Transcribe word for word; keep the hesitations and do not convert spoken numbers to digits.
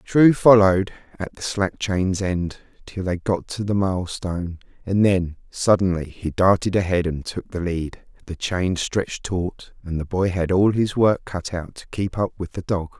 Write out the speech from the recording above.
Drew followed at the slack chain's end till they got to the milestone, and then, suddenly, he darted ahead and took the lead. The chain stretched taut, and the boy had all his work cut out to keep up with the dog.